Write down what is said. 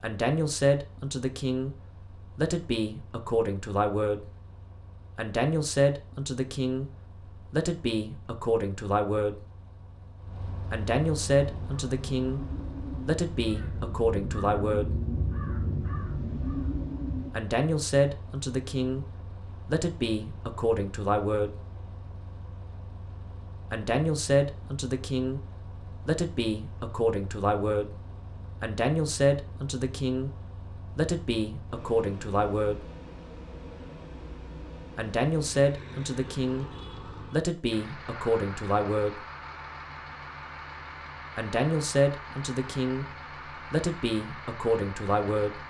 And Daniel said unto the king, Let it be according to thy word. And Daniel said unto the king, Let it be according to thy word. And Daniel said unto the king, Let it be according to thy word. And Daniel said unto the king, Let it be according to thy word. And Daniel said unto the king, Let it be according to thy word. And Daniel said unto the king, Let it be according to thy word. And Daniel said unto the king, Let it be according to thy word. And Daniel said unto the king, Let it be according to thy word.